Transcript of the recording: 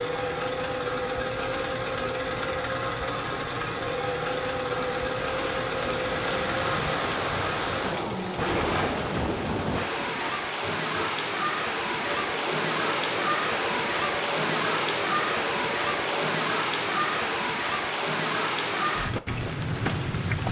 (no speech)